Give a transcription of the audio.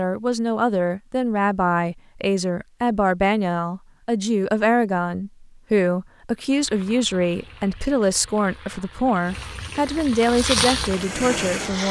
was no other than Rabbi Azer Abarbanel, a Jew of Aragon, who, accused of usury and pitiless scorn for the poor, had been daily subjected to torture for more